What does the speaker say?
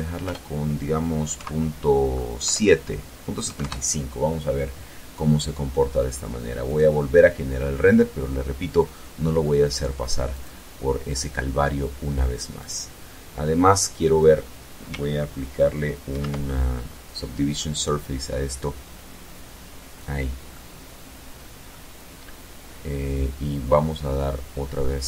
dejarla con, digamos, .7.75. Vamos a ver cómo se comporta de esta manera. Voy a volver a generar el render, pero les repito, no lo voy a hacer pasar por ese calvario una vez más. Además, quiero ver, voy a aplicarle una subdivision surface a esto. Ahí. Y vamos a dar otra vez